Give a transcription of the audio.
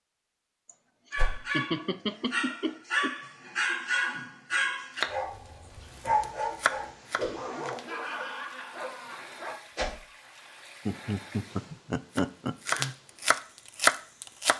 (no speech)